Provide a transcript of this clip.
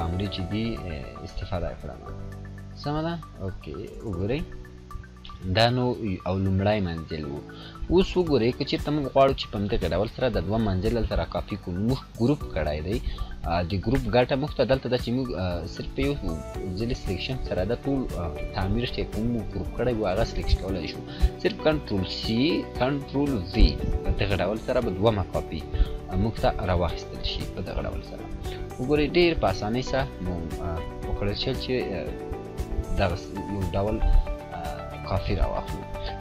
हाम्रोची دی استفاده کړم سمه ده اوکې وګورئ دا نو او لومړی منزل و اوس وګورئ که چېرته موږ غواړو چې په همدغه ډول سره د دوه منزل دلته راکاپي کړو موږ ګروپ کړی دی د ګروپ ګټه موږ ته دلته ده چې موږ صرف په یو ځلې سلیکشن سره دا ټول تعمیر چې کوم ګروپ کړی و هغه سلیکشن کولی شو صرف کنټرول سی کنټرول وی په دغه ډول سره به دومه کاپي موږ ته راواخیستل شي په دغه ډول سره وګورئ ډېر په اسانۍ سره مو وکړل شول چې دغه یو ډول کافي راواخلو